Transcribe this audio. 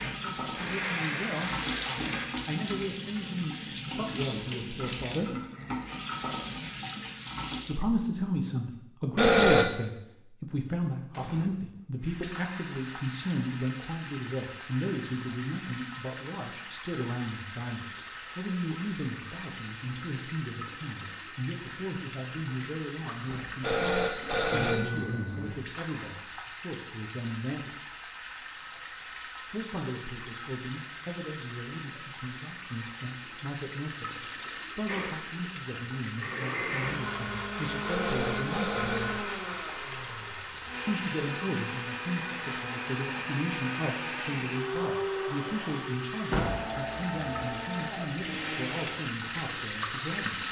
Aynen de Father. You promised to tell me something. A great deal, I said. If we found that coffin empty, the people actively consumed went quietly to work, and those who could do nothing but watch stood around in silence. No one knew anything about him until he came to this camp, and yet before he had been here very long, he had control himself, which everybody, of course, to his own advantage. First one of those papers opened, evidently related to transactions from Margaret Milford. Several pieces of names which credited as a monster. He should get an order from the Queen's Secretary for the creation of Chandelier Bar. The official in charge had come down from the same time for all things hostile to Gordon.